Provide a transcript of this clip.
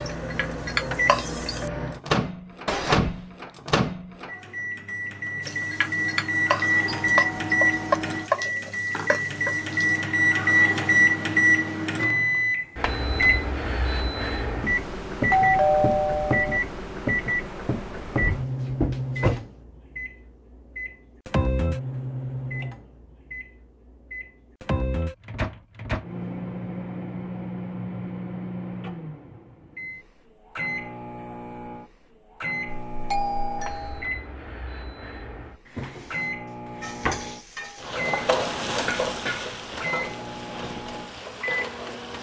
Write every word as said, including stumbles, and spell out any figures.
(no speech)